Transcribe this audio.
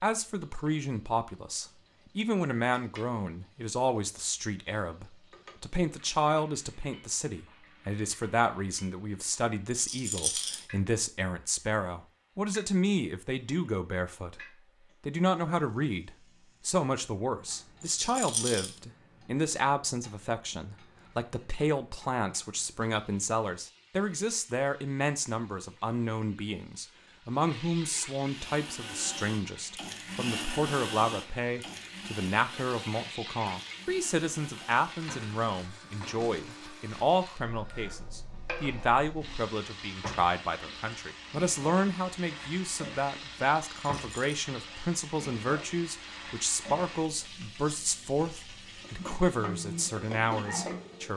As for the Parisian populace, even when a man grown, it is always the street Arab. To paint the child is to paint the city, and it is for that reason that we have studied this eagle in this errant sparrow. What is it to me if they do go barefoot? They do not know how to read. So much the worse. This child lived, in this absence of affection, like the pale plants which spring up in cellars. There exist there immense numbers of unknown beings, among whom swarm types of the strangest, from the porter of La Rapée to the knacker of Montfaucon. Free citizens of Athens and Rome enjoyed, in all criminal cases, the invaluable privilege of being tried by their country. Let us learn how to make use of that vast conflagration of principles and virtues which sparkles, bursts forth, and quivers at certain hours.